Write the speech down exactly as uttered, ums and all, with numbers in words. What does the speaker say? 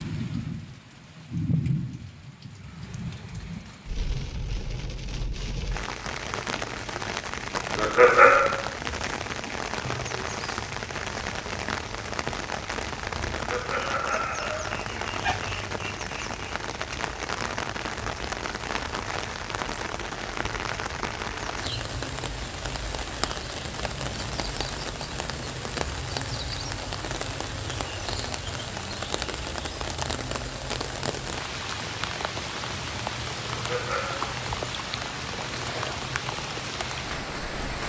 (no speech)